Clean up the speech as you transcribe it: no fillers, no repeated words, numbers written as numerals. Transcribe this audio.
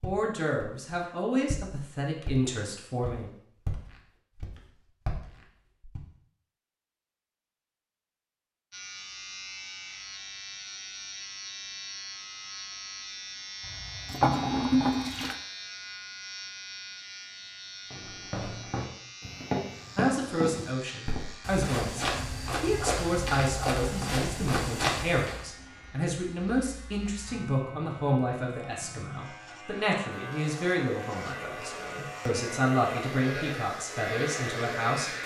hors d'oeuvres have always a pathetic interest for me. As a frozen ocean, I was going to say, he explores ice floes and studies the movement of herrings, and has written a most interesting book on the home life of the Eskimo. But naturally, he has very little home life of Eskimo. Of course, it's unlucky to bring peacock's feathers into a house